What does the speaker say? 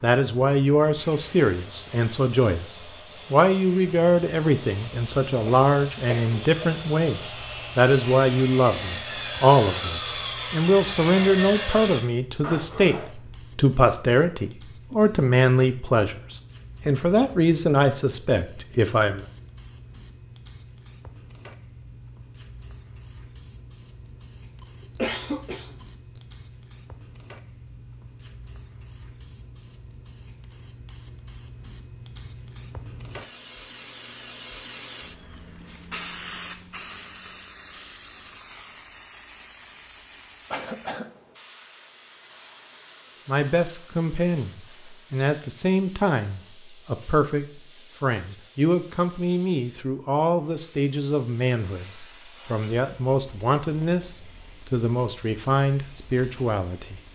That is why you are so serious and so joyous, why you regard everything in such a large and indifferent way. That is why you love me, all of me, and will surrender no part of me to the state, to posterity, or to manly pleasures. And for that reason I suspect, if I am my best companion, and at the same time a perfect friend. You accompany me through all the stages of manhood, from the utmost wantonness to the most refined spirituality.